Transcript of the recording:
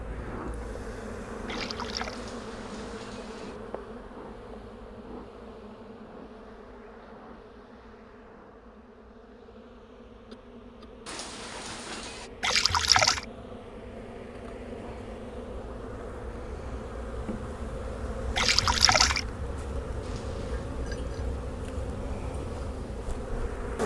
(no speech)